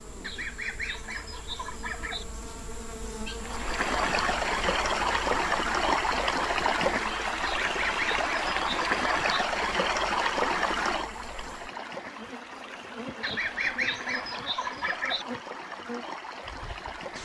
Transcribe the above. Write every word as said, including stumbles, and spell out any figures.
(no speech)